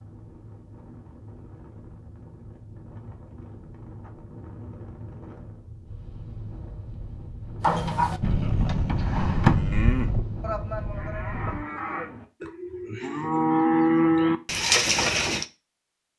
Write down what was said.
(no speech)